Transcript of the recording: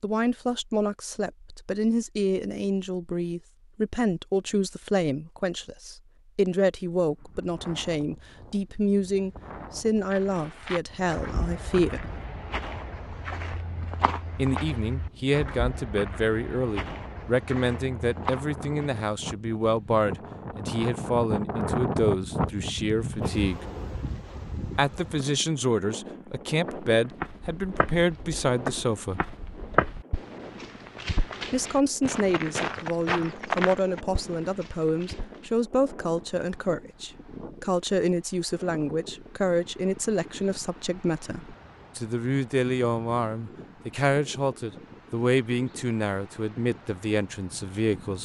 The wine-flushed monarch slept, but in his ear an angel breathed, "Repent, or choose the flame, quenchless." In dread he woke, but not in shame, deep musing, "Sin I love, yet hell I fear." In the evening, he had gone to bed very early, recommending that everything in the house should be well barred, and he had fallen into a doze through sheer fatigue. At the physician's orders, a camp bed had been prepared beside the sofa. Miss Constance Naden's little volume, A Modern Apostle and Other Poems, shows both culture and courage. Culture in its use of language, courage in its selection of subject matter. To the Rue des Lions Armes, the carriage halted, the way being too narrow to admit of the entrance of vehicles.